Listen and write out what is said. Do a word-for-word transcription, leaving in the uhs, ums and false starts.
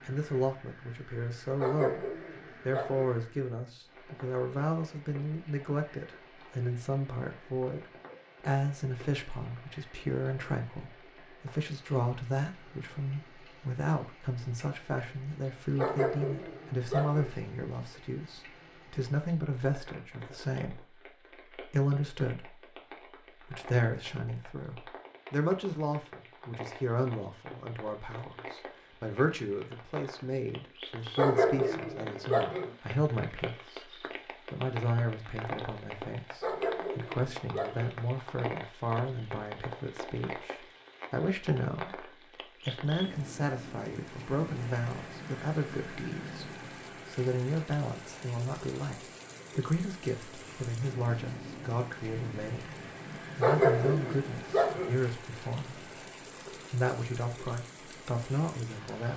And this allotment, which appears so low, therefore is given us, because our vows have been neglected, and in some part void. As in a fish pond which is pure and tranquil, the fishes draw to that which from without comes in such fashion that their food they deem it, and if some other thing your love seduce, 'tis nothing but a vestige of the same, ill understood, which there is shining through. There much is lawful, which is here unlawful unto our powers, by virtue of the place made for the human species as its own. I held my peace, but my desire was painted upon my face, and questioning was bent more further far than by articulate speech. I wished to know, if man can satisfy you for broken vows with other good deeds, so that in your balance they will not be light. The greatest gift that in his largesse God created made, and that unknown goodness years performed, and that which he doth prize, doth not resemble that